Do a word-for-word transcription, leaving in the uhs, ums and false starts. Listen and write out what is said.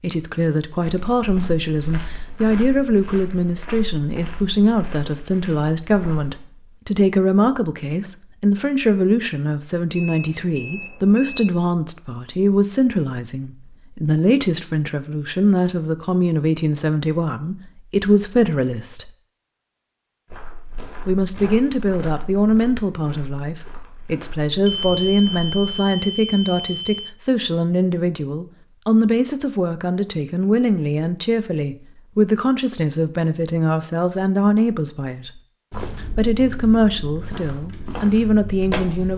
It is clear that quite apart from socialism, the idea of local administration is pushing out that of centralized government. To take a remarkable case, in the French Revolution of seventeen ninety-three, the most advanced party was centralizing. In the latest French Revolution, that of the Commune of eighteen seventy-one, it was federalist. We must begin to build up the ornamental part of life, its pleasures, bodily and mental, scientific and artistic, social and individual, on the basis of work undertaken willingly and cheerfully, with the consciousness of benefiting ourselves and our neighbors by it. But it is commercial still, and even at the ancient university